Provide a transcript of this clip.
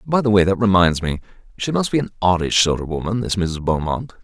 By the way, that reminds me, she must be an oddish sort of woman, this Mrs. Beaumont.